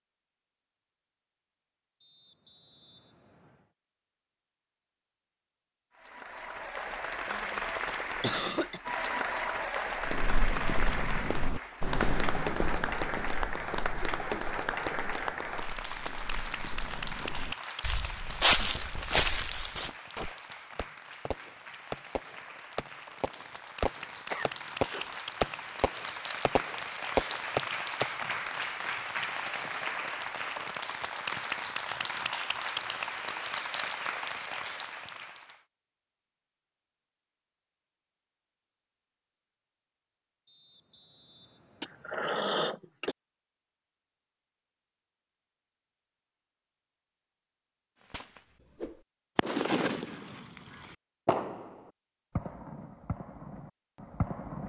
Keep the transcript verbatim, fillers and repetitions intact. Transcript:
(no speech)